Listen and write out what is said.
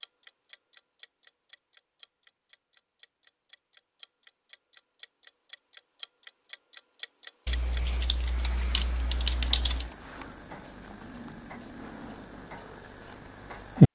(no speech)